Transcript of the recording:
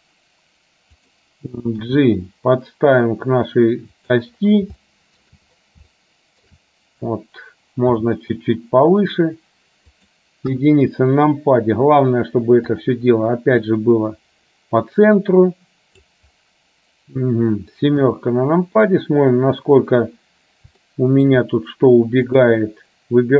G подставим к нашей кости. Вот, можно чуть-чуть повыше. Единица на нампаде. Главное, чтобы это все дело опять же было по центру. Семерка на нампаде. Смотрим, насколько у меня тут что убегает. Выбираем.